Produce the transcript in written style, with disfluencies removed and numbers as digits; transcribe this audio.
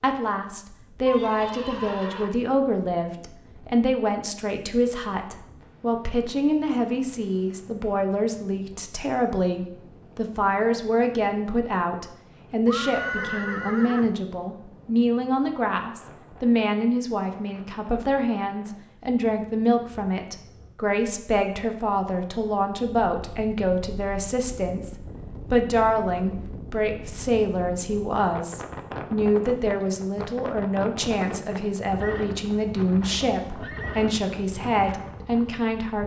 At last they arrived at the village where the Ogre lived, and they went straight to his hut. While pitching in the heavy seas the boilers leaked terribly. The fires were again put out, and the ship became unmanageable. Kneeling on the grass, the man and his wife made a cup of their hands and drank the milk from it. Grace begged her father to launch a boat and go to their assistance, but Darling, brave sailor as he was, knew that there was little or no chance of his ever reaching the doomed ship, and shook his head and kind-hearted